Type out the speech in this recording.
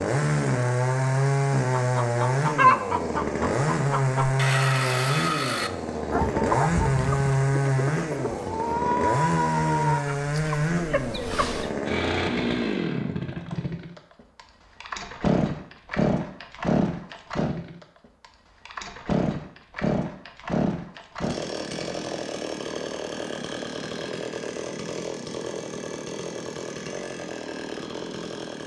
(no speech)